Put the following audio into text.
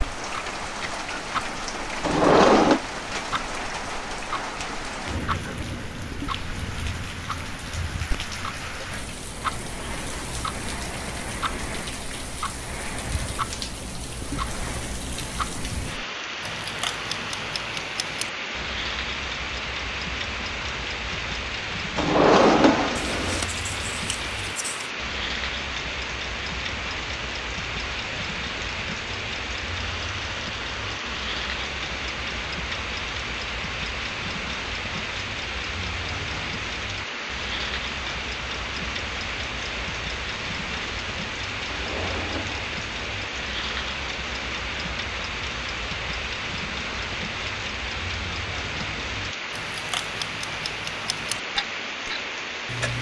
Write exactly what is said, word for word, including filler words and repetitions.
(no speech)